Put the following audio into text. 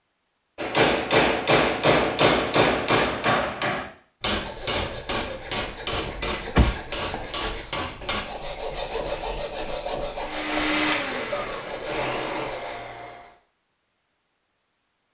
(no speech)